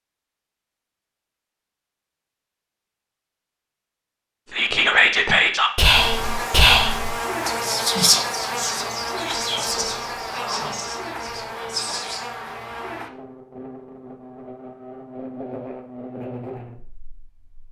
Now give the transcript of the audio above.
The curated page up.